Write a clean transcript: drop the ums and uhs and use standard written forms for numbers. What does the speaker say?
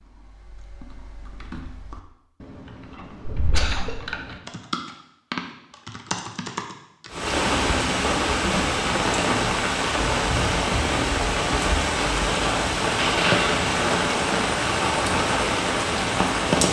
(no speech)